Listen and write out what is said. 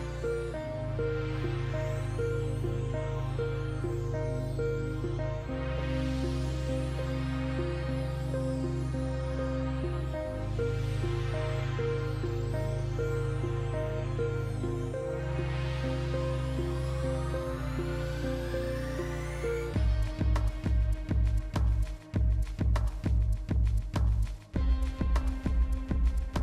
(no speech)